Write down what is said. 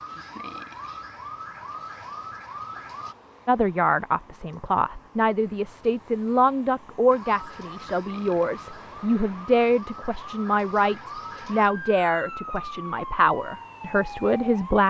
Another yarn off the same cloth. Neither the estates in Languedoc or Gascony shall be yours. You have dared to question my right, now dare to question my power. Hurstwood, his black